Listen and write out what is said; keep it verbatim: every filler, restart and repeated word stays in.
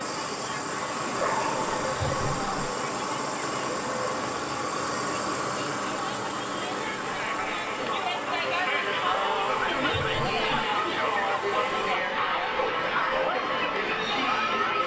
(no speech)